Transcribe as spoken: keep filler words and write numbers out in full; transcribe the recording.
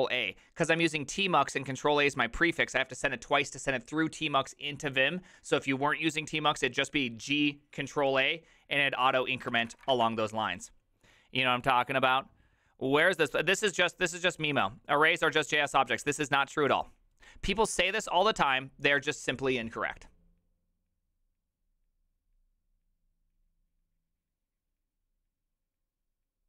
A. Because I'm using tmux and control A is my prefix, I have to send it twice to send it through tmux into Vim. So if you weren't using tmux, it'd just be G control A and it'd auto increment along those lines. You know what I'm talking about? Where's this? This is just this is just Mimo. Arrays are just J S objects. This is not true at all. People say this all the time. They're just simply incorrect.